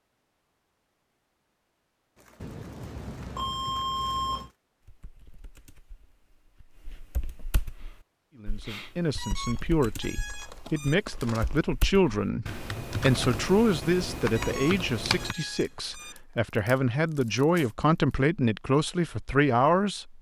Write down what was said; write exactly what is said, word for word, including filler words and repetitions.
Feelings of innocence and purity. It makes them like little children. And so true is this that at the age of sixty-six, after having had the joy of contemplating it closely for three hours,